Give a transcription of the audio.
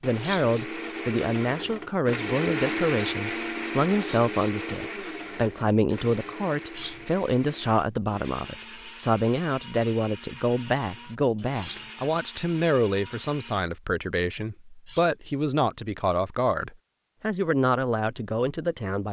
Then Harold, with the unnatural courage born of desperation, flung himself on the stool, and climbing into the cart, fell in the straw at the bottom of it, sobbing out that he wanted to go back. I watched him narrowly for some sign of perturbation, but he was not to be caught off guard. As you were not allowed to go into the town by